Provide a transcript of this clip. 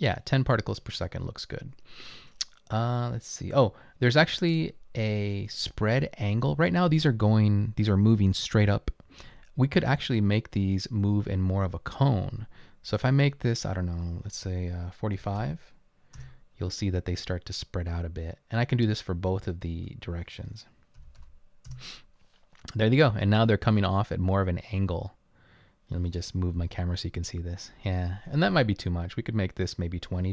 Yeah, 10 particles per second looks good. Let's see. Oh, there's actually a spread angle. Right now, these are moving straight up. We could actually make these move in more of a cone. So if I make this, I don't know, let's say 45, you'll see that they start to spread out a bit. And I can do this for both of the directions. There you go. And now they're coming off at more of an angle. Let me just move my camera so you can see this. Yeah, and that might be too much. We could make this maybe 20.